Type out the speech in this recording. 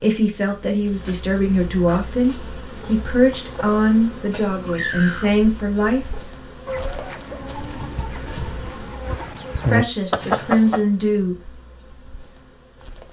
If he felt that he was disturbing her too often, he perched on the dogwood and sang for life. Precious the crimson dew